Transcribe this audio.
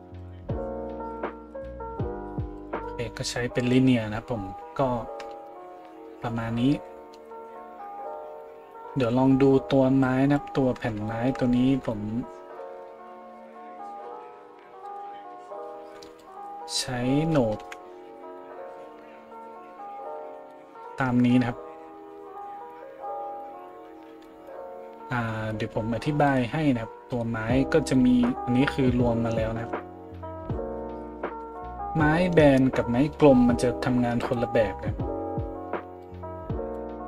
โอเคก็ใช้เป็นลิเนียร์นะผมก็ประมาณนี้เดี๋ยวลองดูตัวไม้นะครับตัวแผ่นไม้ตัวนี้ผมใช้โหนดตามนี้นะครับเดี๋ยวผมอธิบายให้นะครับตัวไม้ก็จะมีอันนี้คือรวมมาแล้วนะครับไม้แบนกับไม้กลมมันจะทำงานคนละแบบนะ